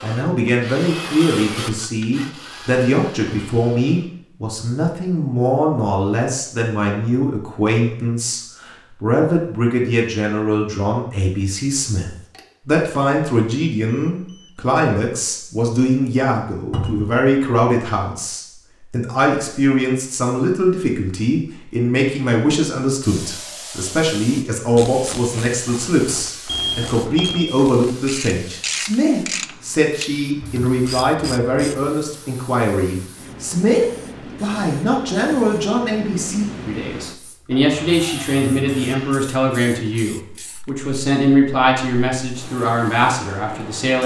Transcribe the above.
I now began very clearly to perceive that the object before me was nothing more nor less than my new acquaintance, Brevet Brigadier General John A.B.C. Smith. That fine tragedian, Climax, was doing Iago to a very crowded house, and I experienced some little difficulty in making my wishes understood, especially as our box was next to Slips and completely overlooked the stage. "Smith," said she in reply to my very earnest inquiry. "Smith? Why, not General John A.B.C. 3 days. And yesterday she transmitted the Emperor's telegram to you, which was sent in reply to your message through our ambassador after the sale